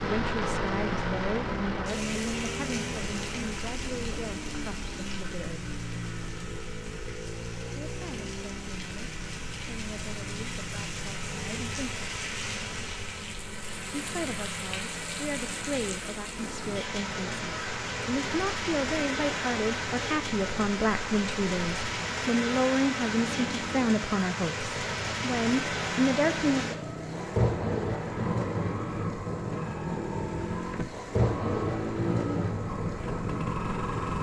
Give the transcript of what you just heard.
The wintry sky was low and dark, and the heavens had been turned gradually red to crush the sugar earth. It was fine, I spoke to another, turning over the leaves of God's outside and thinking. In spite of ourselves, we are the slaves of atmospheric influences, and we cannot feel very light-hearted or happy upon black wintry days, when the lowering heavens seem to frown upon our hopes, when, in the darkening of the